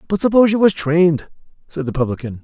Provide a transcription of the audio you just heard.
"But suppose you was trained," said the publican.